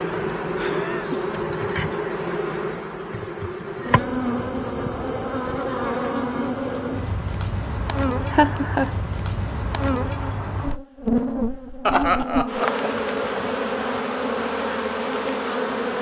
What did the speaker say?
(no speech)